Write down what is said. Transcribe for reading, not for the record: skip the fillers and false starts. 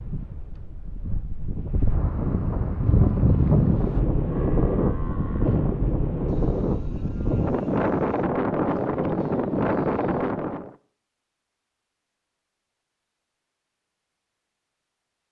(no speech)